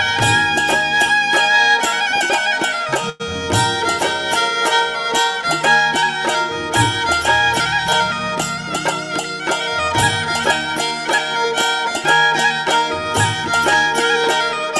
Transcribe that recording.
(no speech)